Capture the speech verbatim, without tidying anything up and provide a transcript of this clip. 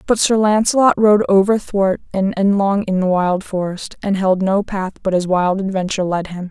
But Sir Launcelot rode over thwart and endlong in the wild forest, and held no path but as wild adventure led him.